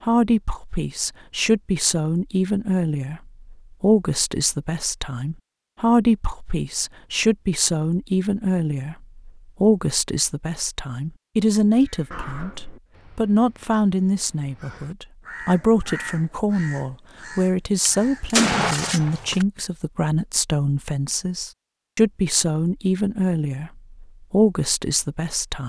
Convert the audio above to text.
Hardy poppies should be sown even earlier. August is the best time. Hardy poppies should be sown even earlier. August is the best time. It is a native plant, but not found in this neighbourhood. I brought it from Cornwall, where it is so plentiful in the chinks of the granite stone fences. Should be sown even earlier. August is the best time.